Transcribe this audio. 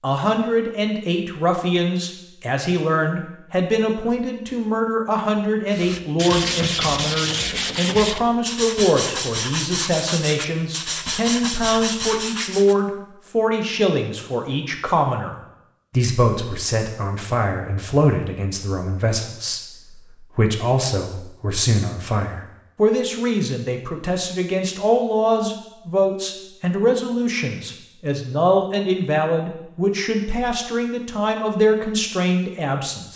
108 ruffians, as he learned, had been appointed to murder 108 lords and commoners, and were promised rewards for these assassinations, £10 for each lord, 40 shillings for each commoner. These boats were set on fire and floated against the Roman vessels, which also were soon on fire. For this reason they protested against all laws, votes, and resolutions, as null and invalid, which should pass during the time of their constrained absence.